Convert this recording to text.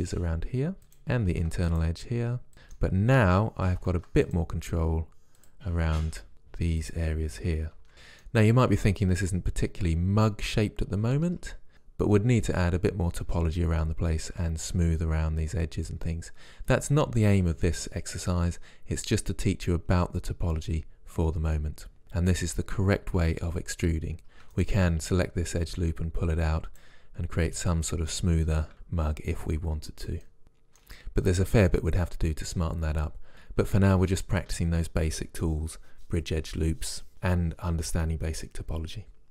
is around here and the internal edge here. But now I've got a bit more control around these areas here. Now you might be thinking this isn't particularly mug shaped at the moment, but would need to add a bit more topology around the place and smooth around these edges and things. That's not the aim of this exercise, it's just to teach you about the topology for the moment. And this is the correct way of extruding. We can select this edge loop and pull it out and create some sort of smoother mug if we wanted to. But there's a fair bit we'd have to do to smarten that up. But for now we're just practicing those basic tools, bridge edge loops, and understanding basic topology.